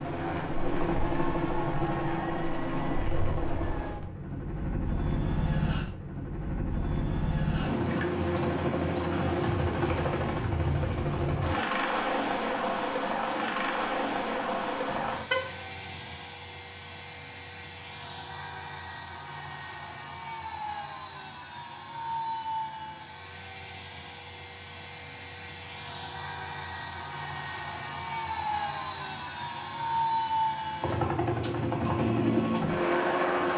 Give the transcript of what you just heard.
(no speech)